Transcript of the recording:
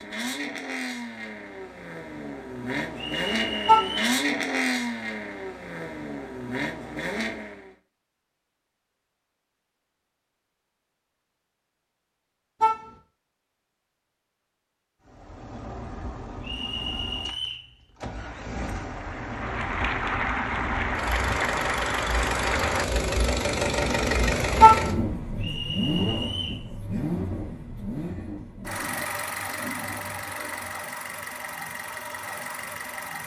(no speech)